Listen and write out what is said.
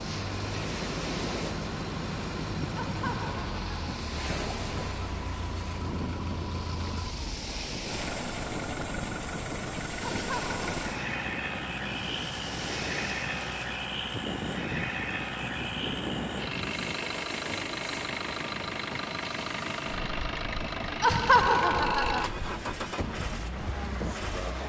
(no speech)